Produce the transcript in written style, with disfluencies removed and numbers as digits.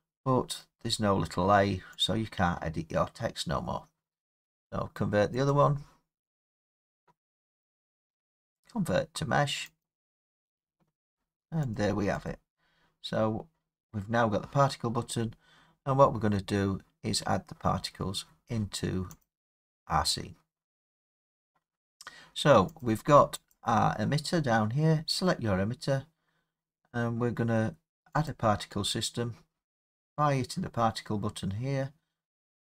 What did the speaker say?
but there's no little a, so you can't edit your text no more. So convert the other one, convert to mesh, and there we have it. So we've now got the particle button, and what we're going to do is add the particles into RC. So we've got our emitter down here. Select your emitter, and we're going to add a particle system by hitting the particle button here,